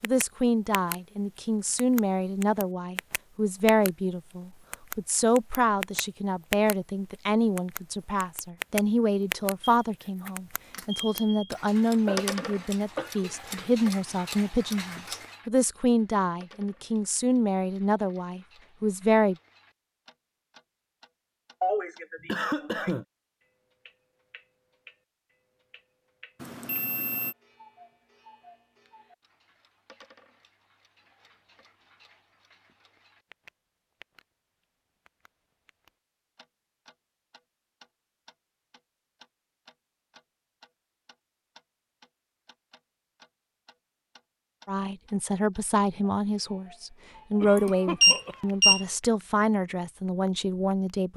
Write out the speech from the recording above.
This queen died, and the king soon married another wife, who was very beautiful, but so proud that she could not bear to think that anyone could surpass her. Then he waited till her father came home, and told him that the unknown maiden who had been at the feast had hidden herself in the pigeon house. But this queen died, and the king soon married another wife, who was very... Always get the details right. And set her beside him on his horse, and rode away with her, and brought a still finer dress than the one she had worn the day before.